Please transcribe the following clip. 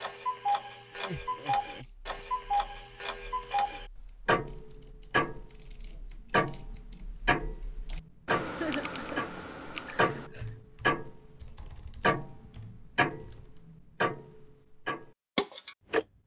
(no speech)